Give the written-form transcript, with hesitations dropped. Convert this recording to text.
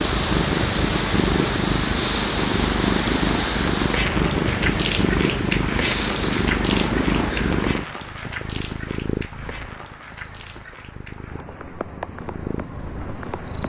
(no speech)